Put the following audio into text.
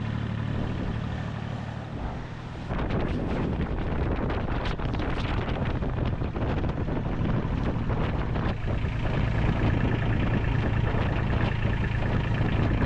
(no speech)